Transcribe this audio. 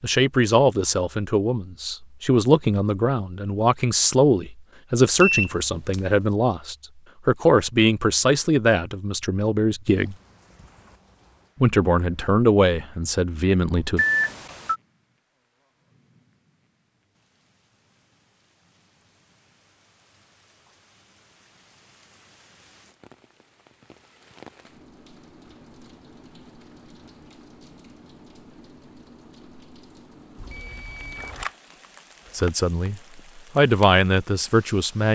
The shape resolved itself into a woman's. She was looking on the ground, and walking slowly, as if searching for something that had been lost, her course being precisely that of Mr. Melbury's gig. Winterbourne had turned away and said vehemently to said suddenly, "I divine that this virtuous man